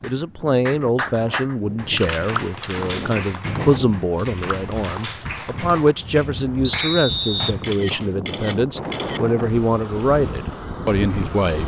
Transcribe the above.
It is a plain, old-fashioned wooden chair with a kind of bosom board on the right arm, upon which Jefferson used to rest his Declaration of Independence whenever he wanted to write it. In his way,